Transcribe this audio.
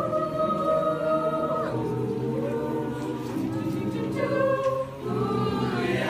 (no speech)